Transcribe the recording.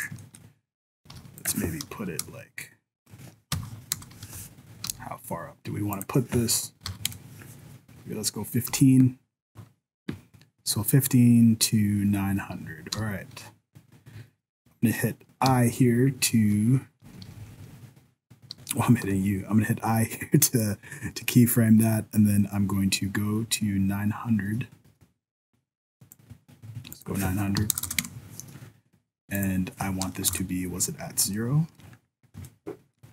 let's maybe put it like, how far up do we want to put this? Okay, let's go 15. So 15 to 900. All right. I'm going to hit I here to, well, I'm hitting you. I'm going to hit I here to keyframe that, and then I'm going to go to 900. Let's go 900. And I want this to be, was it at 0?